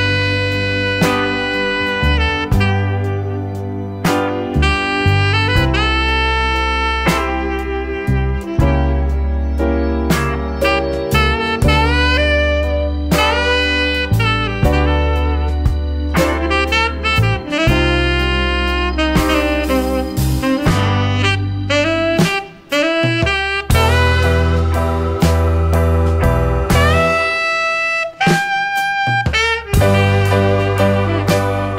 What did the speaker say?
(no speech)